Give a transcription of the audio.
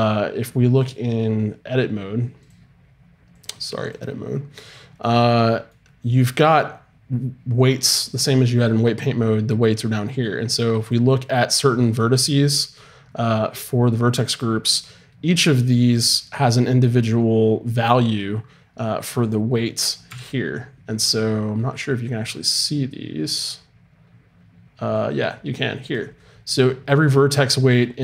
if we look in edit mode, you've got weights the same as you had in weight paint mode. The weights are down here. And so if we look at certain vertices for the vertex groups, each of these has an individual value for the weights here. And so I'm not sure if you can actually see these. Yeah, you can here. So every vertex weight